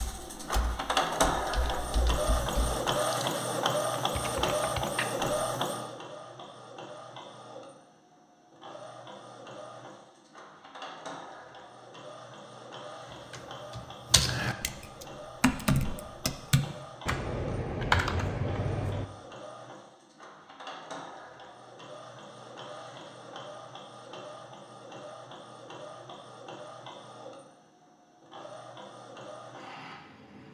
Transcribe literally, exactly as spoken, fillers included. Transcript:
(no speech)